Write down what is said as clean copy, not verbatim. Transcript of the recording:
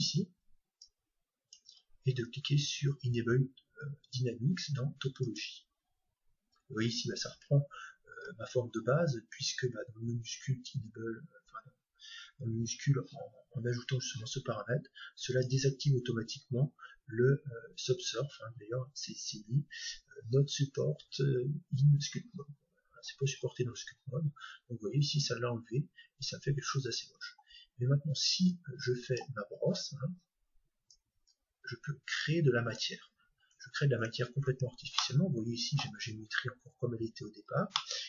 ici et de cliquer sur Enable Dynamics dans Topologie. Vous voyez ici, ça reprend ma forme de base, puisque dans le minuscule Enable, dans le minuscule, en ajoutant justement ce paramètre, cela désactive automatiquement le subsurf. D'ailleurs, c'est dit not support in sculpt mode. C'est pas supporté dans le sculpt mode. Donc vous voyez ici, ça l'a enlevé et ça fait quelque chose d'assez moche. Mais maintenant, si je fais ma brosse, je peux créer de la matière. Je crée de la matière complètement artificiellement. Vous voyez ici, j'ai ma géométrie encore comme elle était au départ.